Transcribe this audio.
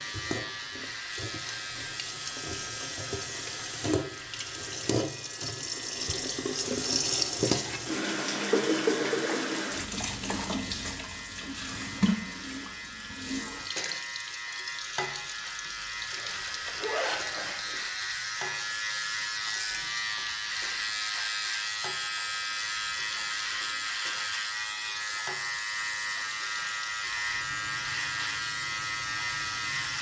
(no speech)